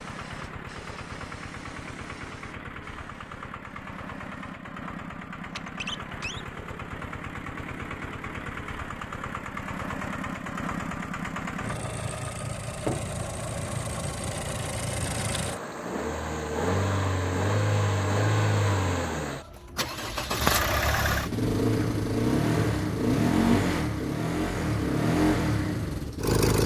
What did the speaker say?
(no speech)